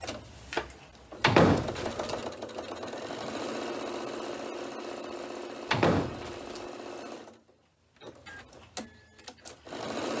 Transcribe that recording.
(no speech)